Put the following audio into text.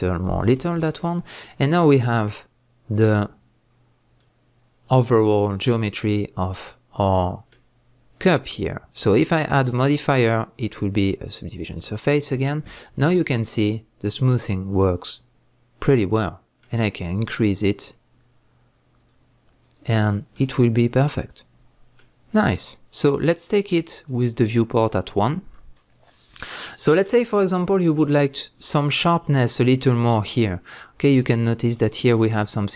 turn more little that one. And now we have the overall geometry of our cup here. So if I add modifier, it will be a subdivision surface again. Now you can see the smoothing works pretty well, and I can increase it and it will be perfect. Nice. So let's take it with the viewport at 1. So let's say, for example, you would like some sharpness a little more here. Okay, you can notice that here we have something